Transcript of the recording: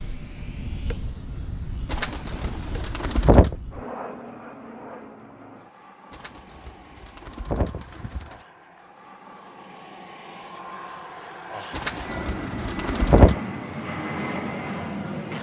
(no speech)